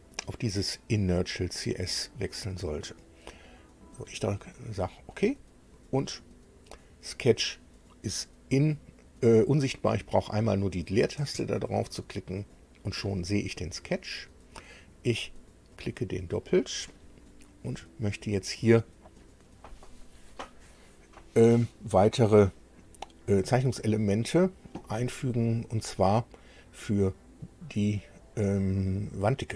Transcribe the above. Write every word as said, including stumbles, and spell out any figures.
auf dieses Inertial C S wechseln sollte. So, ich dann sage, okay, und Sketch ist in, äh, unsichtbar. Ich brauche einmal nur die Leertaste da drauf zu klicken und schon sehe ich den Sketch. Ich klicke den doppelt und möchte jetzt hier äh, weitere äh, Zeichnungselemente einfügen, und zwar für die ähm, Wanddicke.